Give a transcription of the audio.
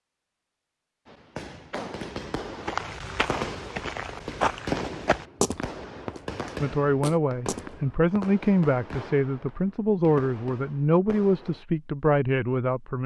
Matory went away, and presently came back to say that the principal's orders were that nobody was to speak to Brighthead without permission.